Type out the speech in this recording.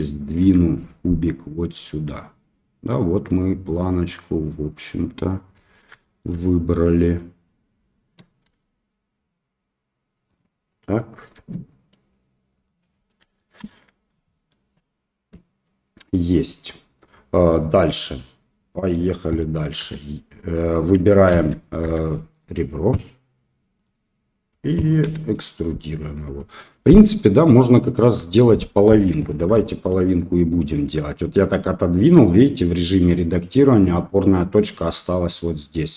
сдвину кубик вот сюда. Да, вот мы планочку, в общем-то, выбрали. Так. Есть. Дальше. Поехали дальше. Выбираем ребро и экструдируем его. В принципе, да, можно как раз сделать половинку. Давайте половинку и будем делать. Вот я так отодвинул, видите, в режиме редактирования опорная точка осталась вот здесь.